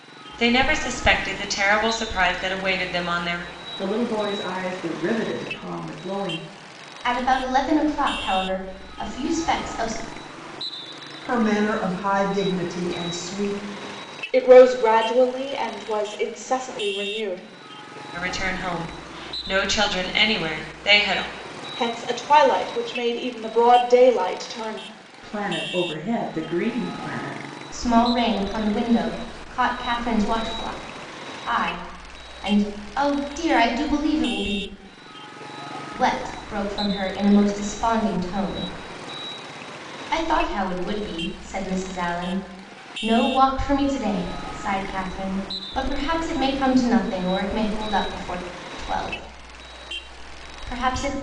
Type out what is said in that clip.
They never suspected the terrible surprise that awaited them on their... The little boy's eyes were riveted upon the glowing. At about 11 o'clock, however, a few specks of... Her manner of high dignity and sweet. It rose gradually and was incessantly renewed. A return home. No children anywhere. They had... Hence a twilight which made even the broad daylight turn. Planet overhead, the green planet. Small rain upon the window caught Catherine's watchful eye. And, oh dear, I do believe it will be... Wet broke from her in a most desponding tone. I thought how it would be, said Mrs. Allen. No walk for me today, sighed Catherine. But perhaps it may come to nothing, or it may hold up before 12. Perhaps it